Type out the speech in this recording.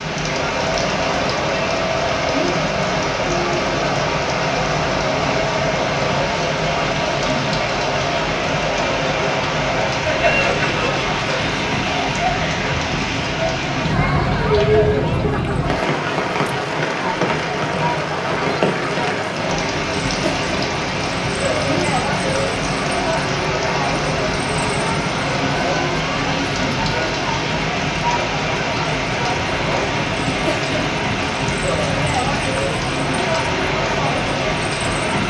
(no speech)